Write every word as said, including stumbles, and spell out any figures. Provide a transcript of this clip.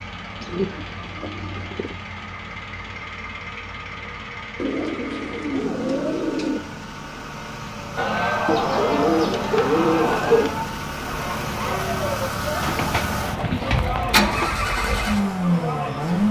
(no speech)